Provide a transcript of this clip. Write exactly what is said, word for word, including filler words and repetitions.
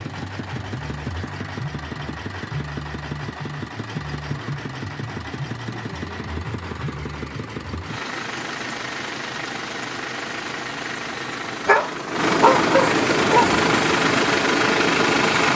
(no speech)